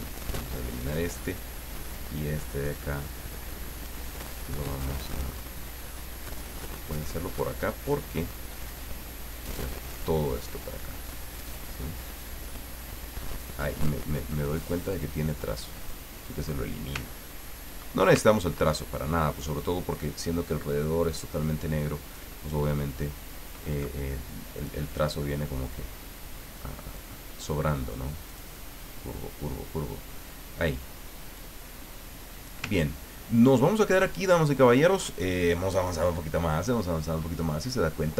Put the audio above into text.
Vamos a eliminar este y este de acá. Lo vamos a hacerlo por acá porque todo esto para acá, ¿sí? Ahí me doy cuenta de que tiene trazo, así que se lo elimino. No necesitamos el trazo para nada, pues sobre todo porque siendo que alrededor es totalmente negro, pues obviamente el trazo viene como que sobrando, ¿no? Curvo. Ahí. Bien. Nos vamos a quedar aquí, damas y caballeros. Hemos avanzado un poquito más, si se da cuenta.